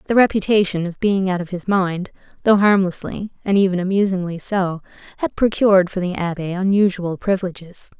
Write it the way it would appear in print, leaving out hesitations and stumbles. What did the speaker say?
The reputation of being out of his mind, though harmlessly, and even amusingly so, had procured for the abbé unusual privileges.